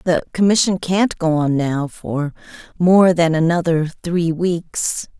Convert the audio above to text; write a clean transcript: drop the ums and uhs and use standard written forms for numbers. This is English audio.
The commission can't go on now for more than another 3 weeks.